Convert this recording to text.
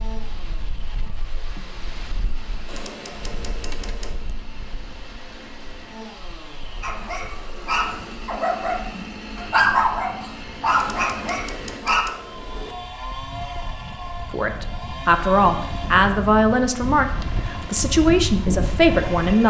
For it. After all, as the violinist remarked, the situation is a favorite one in